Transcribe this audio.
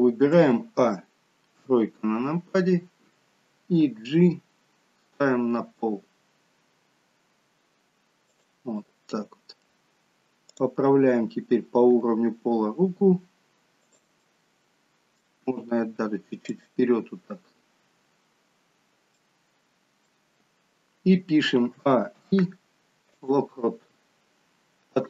Выбираем А, тройка на нампаде, и G ставим на пол. Вот так вот. Поправляем теперь по уровню пола руку. Можно даже чуть-чуть вперед вот так. И пишем А и локрот.